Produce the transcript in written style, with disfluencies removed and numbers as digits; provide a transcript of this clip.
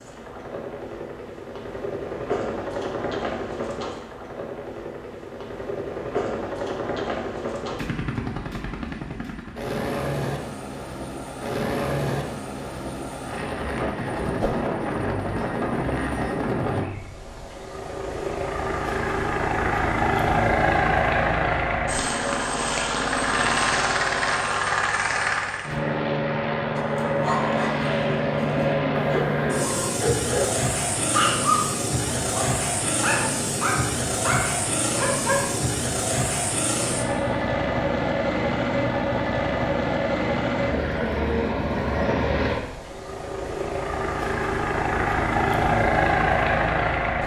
(no speech)